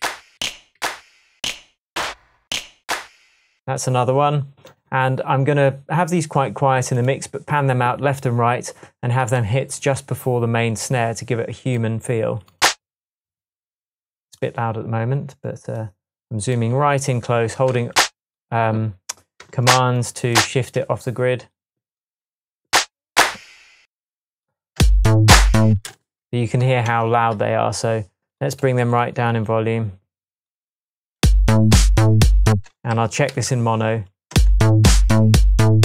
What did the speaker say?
That's another one. And I'm going to have these quite quiet in the mix, but pan them out left and right and have them hit just before the main snare to give it a human feel. It's a bit loud at the moment, but I'm zooming right in close, holding commands to shift it off the grid. You can hear how loud they are, so let's bring them right down in volume. And I'll check this in mono.